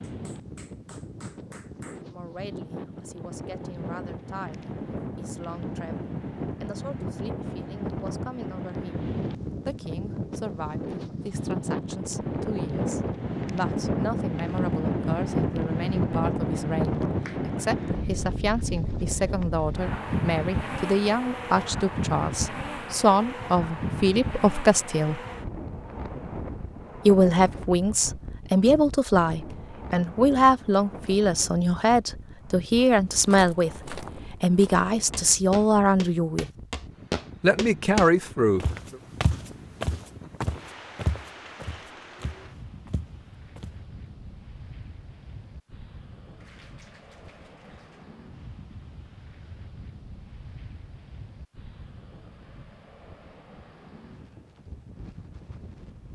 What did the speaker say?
more readily, as he was getting rather tired of his long travel, and a sort of sleepy feeling was coming over him. The king survived these transactions 2 years, but nothing memorable occurs in the remaining part of his reign, except his affiancing his second daughter, Mary, to the young Archduke Charles, son of Philip of Castile. You will have wings and be able to fly, and will have long feelers on your head to hear and to smell with, and big eyes to see all around you with. Let me carry through.